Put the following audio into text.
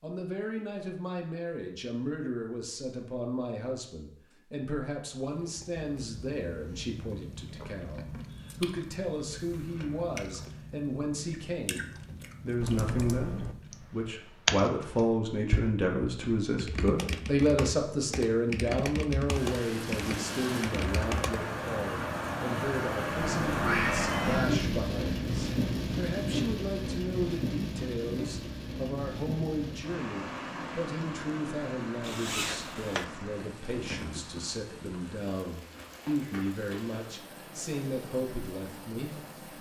On the very night of my marriage, a murderer was set upon my husband, and perhaps one stands there," and she pointed to Takao, "who could tell us who he was and whence he came." "There is nothing then, which, while it follows nature, endeavors to resist good?" They led us up the stair and down the narrow way till we stood in the lamp-lit hall and heard our prison gates crash behind us. Perhaps you would like to know the details of our homeward journey, but in truth I have neither the strength nor the patience to set them down. Grieve me very much, seeing that Hope had left me.